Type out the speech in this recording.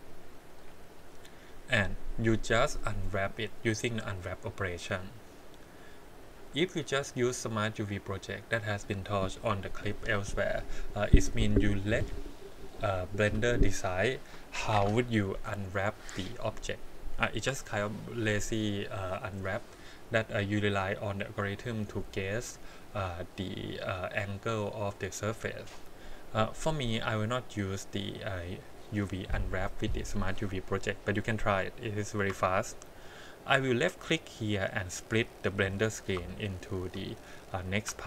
and you just unwrap it using the unwrap operation. If you just use Smart UV project that has been touched on the clip elsewhere, it means you let Blender decide how would you unwrap the object. It's just kind of lazy unwrap that you rely on the algorithm to guess the angle of the surface. For me, I will not use the UV unwrap with the Smart UV project, but you can try it. It is very fast. I will left click here and split the Blender screen into the next part.